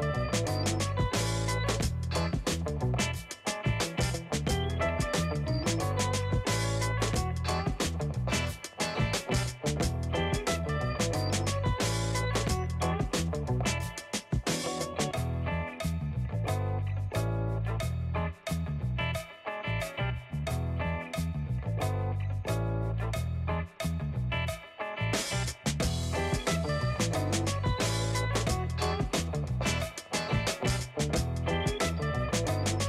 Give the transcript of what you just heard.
(no speech)